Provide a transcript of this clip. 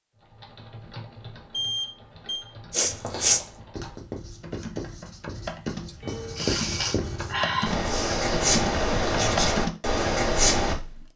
(no speech)